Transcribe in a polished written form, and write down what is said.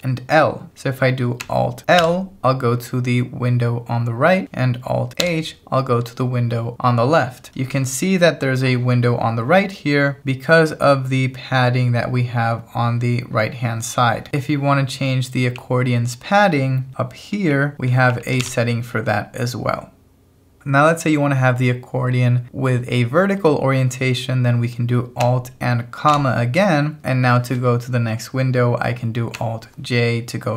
and L. So if I do Alt L, I'll go to the window on the right, and Alt H, I'll go to the window on the left. You can see that there's a window on the right here because of the padding that we have on the right hand side. If you want to change the accordion's padding up here, we have a setting for that as well. Now let's say you want to have the accordion with a vertical orientation, then we can do Alt and comma again. And now to go to the next window, I can do Alt J to go